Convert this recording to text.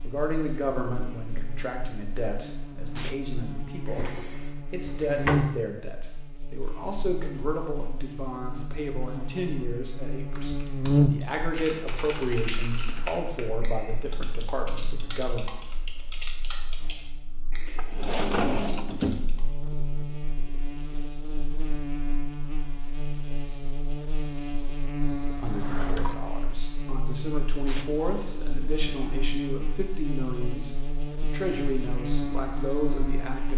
Regarding the government when contracting a debt as the agent of the people, its debt is their debt. They were also convertible into bonds payable in 10 years at 8%. The aggregate appropriations called for by the different departments of the government. On December 24th, an additional issue of $50 million Treasury notes, like those of the Act of